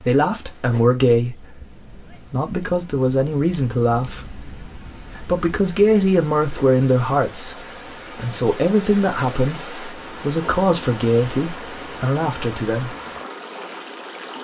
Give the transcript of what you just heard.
They laughed and were gay, not because there was any reason to laugh, but because gaiety and mirth were in their hearts, and so everything that happened was a cause for gaiety and laughter to them.